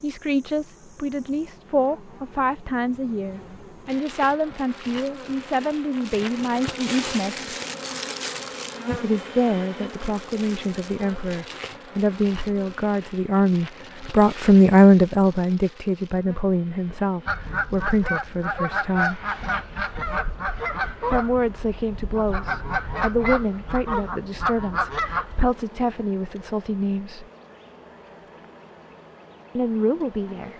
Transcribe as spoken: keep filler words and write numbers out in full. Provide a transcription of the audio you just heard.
These creatures breed at least four or five times a year, and you seldom can feel these seven little baby mice in each nest. It is there that the proclamations of the Emperor and of the Imperial Guard to the army, brought from the island of Elba and dictated by Napoleon himself, were printed for the first time. From words they came to blows, and the women, frightened at the disturbance, pelted Tephany with insulting names. And Rue will be there.